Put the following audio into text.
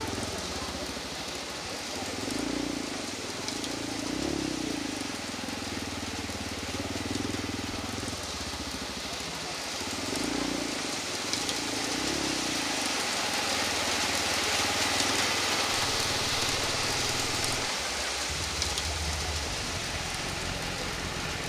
(no speech)